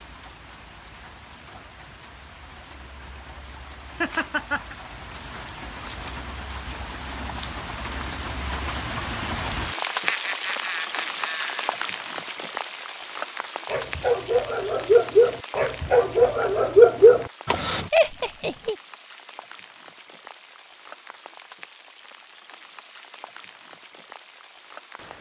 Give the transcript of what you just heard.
(no speech)